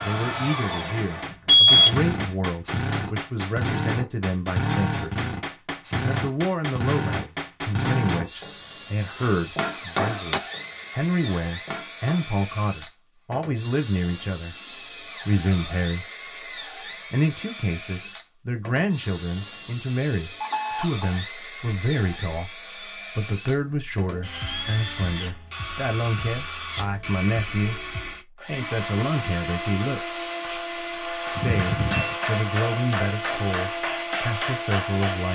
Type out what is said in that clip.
They were eager to hear of the great world which was represented to them by Cranford, and of the war in the Lowlands, concerning which they had heard Baldwin, Henry Ware, and Paul Cotter always lived near each other, resumed Harry, and in 2 cases their grandchildren intermarried. 2 of them were very tall, but the 3rd was shorter and slender. That lunkhead, like my nephew, ain't such a lunkhead as he looks, save for the glowing bed of coals cast a circle of light